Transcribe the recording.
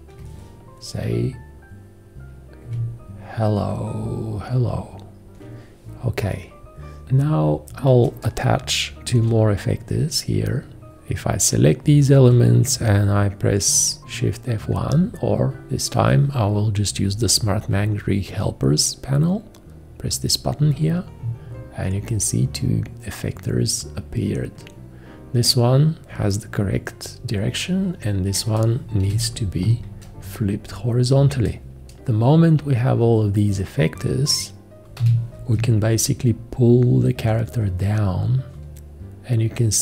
Say hello, hello. Okay, now I'll attach 2 more effectors here. If I select these elements and I press Shift F1, or this time I will just use the Smart Magnetic Helpers panel, press this button here, and you can see 2 effectors appeared. This one has the correct direction and this one needs to be flipped horizontally. The moment we have all of these effectors, we can basically pull the character down and you can